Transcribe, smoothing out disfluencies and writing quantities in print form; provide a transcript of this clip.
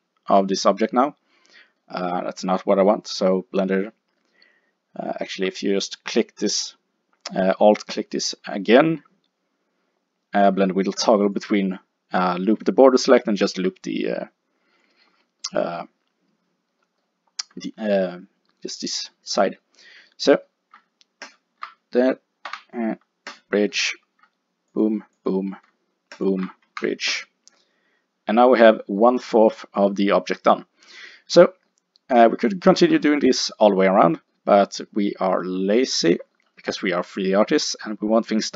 of this object now. That's not what I want. So Blender, actually, if you just click this, alt-click this again, Blender will toggle between loop the border select and just loop just this side. So that bridge, boom, boom, boom, bridge, and now we have 1/4 of the object done. So we could continue doing this all the way around, but we are lazy because we are 3D artists and we want things